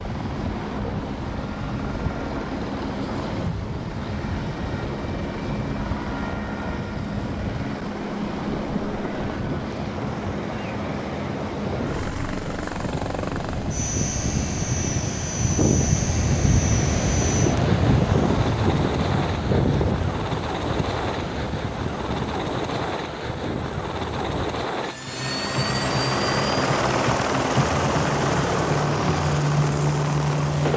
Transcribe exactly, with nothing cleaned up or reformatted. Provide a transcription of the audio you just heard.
(no speech)